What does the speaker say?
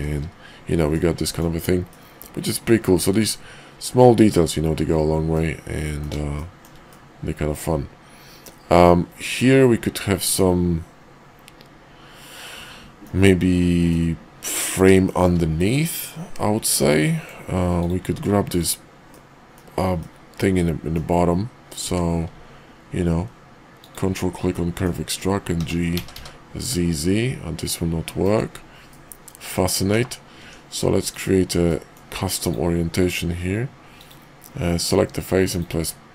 and you know, we got this kind of a thing, which is pretty cool. So these small details, you know, they go a long way, and they're kind of fun. Here we could have some maybe frame underneath, I would say. We could grab this thing in the bottom, so you know, control click on curve extract and GZZ, and this will not work. Fascinate. So let's create a custom orientation here. Select the face and